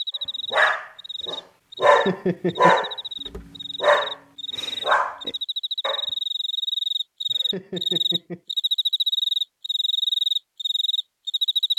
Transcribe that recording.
(no speech)